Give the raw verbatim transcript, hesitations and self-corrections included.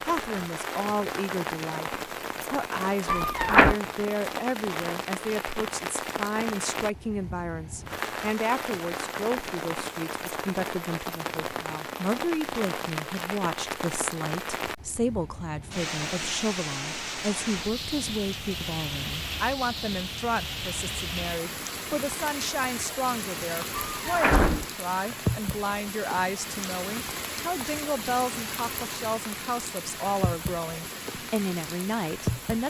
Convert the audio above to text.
Catherine was all eager delight. Her eyes were here, there, everywhere as they approached its fine and striking environs, and afterwards drove through those streets which conducted them to the hotel. Marguerite Blakeney had watched the slight, sable-clad figure of Chauvelin as he worked his way through the ballroom. "I want them in front," persisted Mary, "for the sun shines stronger there. Why do you try and blind your eyes to knowing how dingle bells and cockle shells and cowslips all are growing?" And then every night, another